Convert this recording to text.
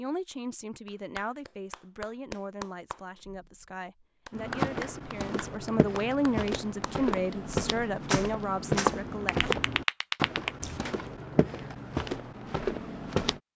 The only change seemed to be that now they faced the brilliant northern lights flashing up the sky, and that either this appearance or some of the wailing narrations of Kinraid had stirred up Daniel Robson's recollection.